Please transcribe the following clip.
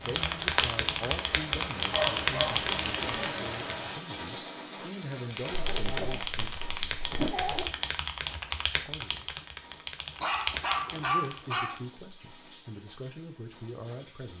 Those all three governors are interested in exploring opportunities and have indulged in partying. And this is the key question, and the discussion of which we are at present